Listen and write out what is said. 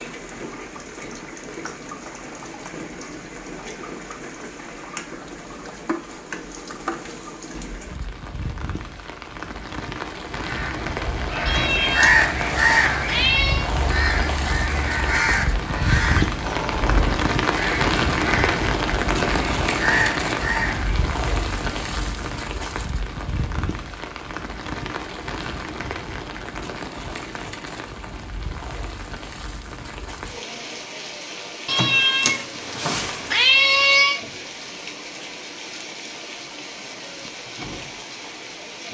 (no speech)